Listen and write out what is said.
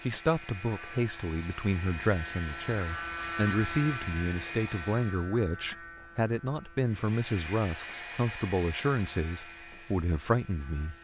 She stuffed a book hastily between her dress and the chair, and received me in a state of languor which, had it not been for Mrs. Rusk's comfortable assurances, would have frightened me.